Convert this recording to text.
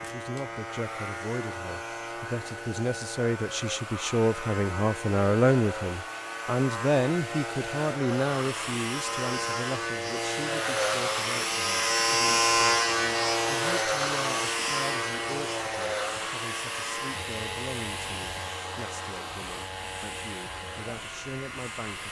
It was not that Jack had avoided her, but that it was necessary that she should be sure of having half an hour alone with him. And then he could hardly now refuse to answer the letters which she would be sure to write to him. I hope you are as proud as you ought to be of having such a sweet girl belonging to you, nasty old woman, like you, without a shilling at my bank or